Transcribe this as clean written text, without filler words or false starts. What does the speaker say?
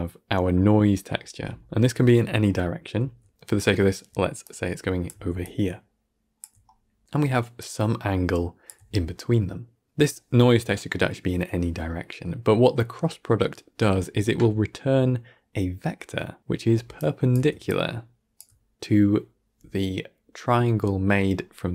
of our noise texture. And this can be in any direction. For the sake of this, let's say it's going over here. And we have some angle in between them. This noise texture could actually be in any direction, but what the cross product does is it will return a vector which is perpendicular to the triangle made from